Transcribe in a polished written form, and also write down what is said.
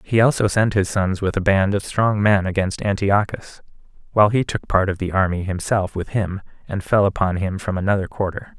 He also sent his sons with a band of strong men against Antiochus, while he took part of the army himself with him, and fell upon him from another quarter.